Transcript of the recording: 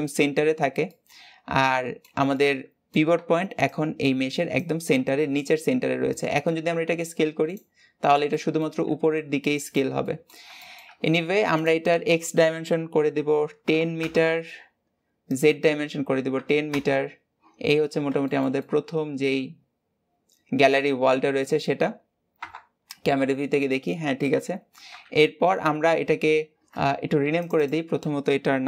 সেন্টারে থাকে আর আমাদের পিভট পয়েন্ট এখন এই মেশের একদম সেন্টারে নিচের সেন্টারে রয়েছে। এখন যদি আমরা এটাকে স্কেল করি তাহলে এটা শুধুমাত্র উপরের দিকেই স্কেল হবে। এনিওয়ে আমরা এটার এক্স ডাইমেনশন করে দেব 10 মিটার, জেড ডাইমেনশন করে দেব 10 মিটার। এই হচ্ছে মোটামুটি আমাদের প্রথম যেই গ্যালারি ওয়ালটা রয়েছে সেটা। ক্যামেরা ভিউ থেকে দেখি, হ্যাঁ ঠিক আছে। এরপর আমরা এটাকে একটু রিনেম করে দিই। প্রথমত এটার